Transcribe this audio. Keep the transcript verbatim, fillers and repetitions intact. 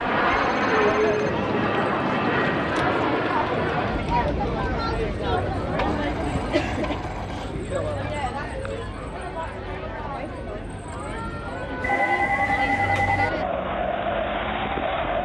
(no speech)